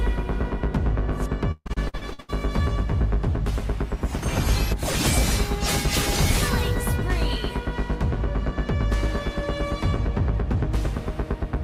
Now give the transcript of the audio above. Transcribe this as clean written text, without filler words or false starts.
(no speech)